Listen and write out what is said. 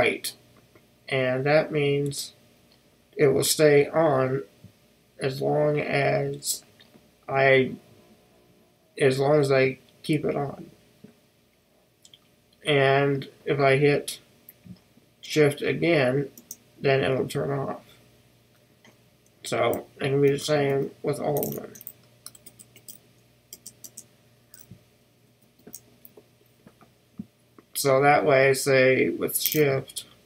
right. And that means it will stay on as long as I keep it on. And if I hit shift again, then it'll turn off. So it can be the same with all of them. So that way, say with shift,